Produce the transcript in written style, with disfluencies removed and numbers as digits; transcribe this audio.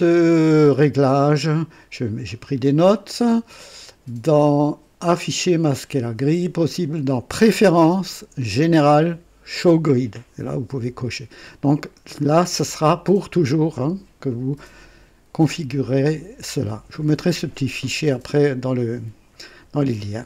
réglage, j'ai pris des notes, dans afficher, masquer la grille, possible dans préférences, général, show grid. Et là, vous pouvez cocher. Donc là, ce sera pour toujours hein, que vous configurerez cela. Je vous mettrai ce petit fichier après dans les liens.